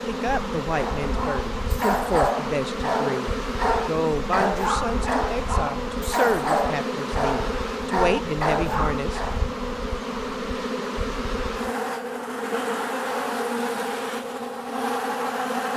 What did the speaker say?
Pick up the white man's burden, henceforth the best you breed. Go, bind your sons to exile, to serve your captives lead, to wait in heavy harness.